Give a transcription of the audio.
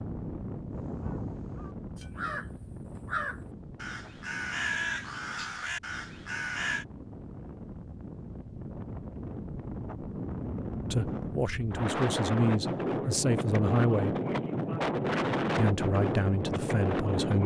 Washing to his horse's knees, as safe as on a highway. Began to ride down into the fen upon his home.